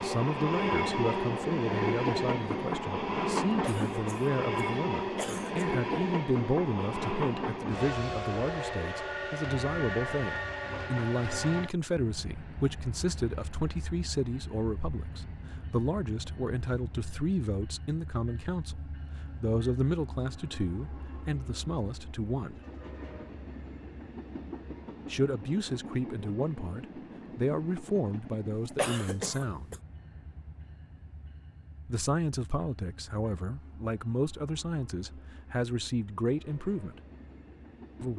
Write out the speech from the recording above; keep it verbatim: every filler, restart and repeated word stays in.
Some of the writers who have come forward on the other side of the question seem to have been aware of the dilemma, and have even been bold enough to hint at the division of the larger states as a desirable thing. In the Lycian Confederacy, which consisted of twenty-three cities or republics, the largest were entitled to three votes in the Common Council, those of the middle class to two, and the smallest to one. Should abuses creep into one part, they are reformed by those that remain sound. The science of politics, however, like most other sciences, has received great improvement.